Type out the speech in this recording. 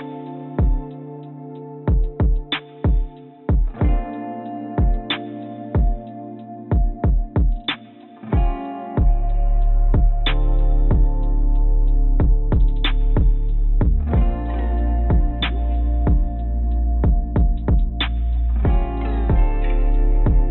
(no speech)